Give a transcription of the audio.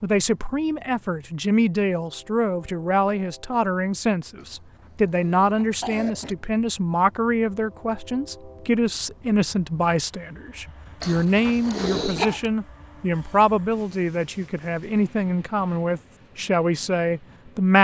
With a supreme effort, Jimmy Dale strove to rally his tottering senses. Did they not understand the stupendous mockery of their questions? Kittis, innocent bystanders. Your name, your position, the improbability that you could have anything in common with, shall we say, the